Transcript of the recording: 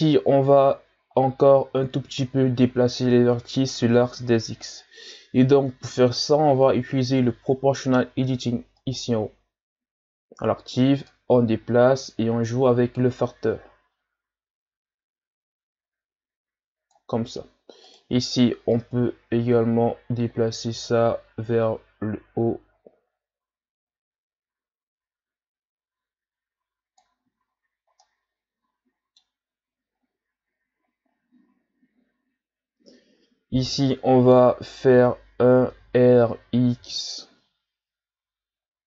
Si on va encore un tout petit peu déplacer les vertices sur l'axe des X. Et donc pour faire ça, on va utiliser le Proportional Editing ici en haut. On l'active, on déplace et on joue avec le facteur. Comme ça. Ici, on peut également déplacer ça vers le haut. Ici, on va faire un RX